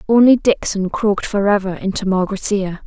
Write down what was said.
Only Dixon croaked forever into Margaret's ear.